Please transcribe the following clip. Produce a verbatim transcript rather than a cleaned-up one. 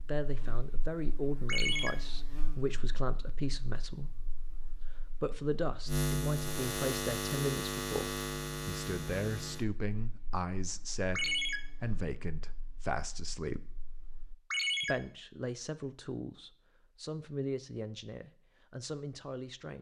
There they found a very ordinary vice, in which was clamped a piece of metal. But for the dust, it might have been placed there ten minutes before. He stood there, stooping, eyes set, and vacant, fast asleep. The bench lay several tools, some familiar to the engineer, and some entirely strange.